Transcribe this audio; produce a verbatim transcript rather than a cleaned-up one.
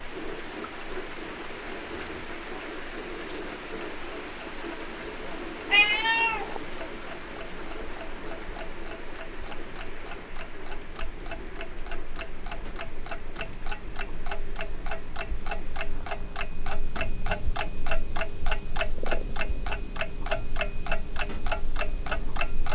(no speech)